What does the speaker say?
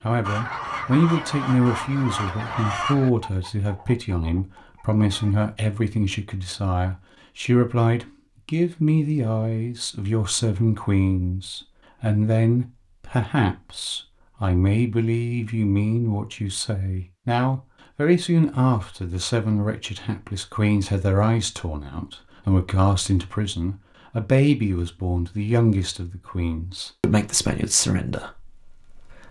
However, when he would take no refusal but implored her to have pity on him, promising her everything she could desire, she replied, "Give me the eyes of your 7 queens, and then, perhaps, I may believe you mean what you say." Now, very soon after the 7 wretched hapless queens had their eyes torn out and were cast into prison, a baby was born to the youngest of the queens. To make the Spaniards surrender.